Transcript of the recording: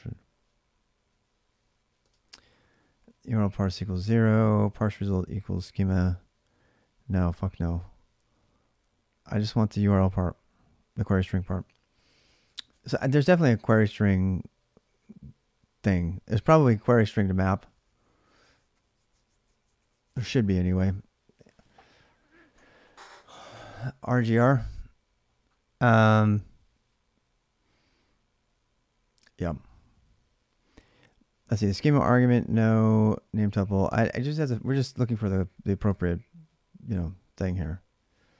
URL parse equals 0. Parse result equals schema. No, fuck no. I just want the URL part, the query string part. So there's definitely a query string thing. There's probably query string to map. There should be anyway. RGR. Yeah. Let's see, the schema argument, no. Name tuple. I just have to, we're just looking for the appropriate, you know, thing here.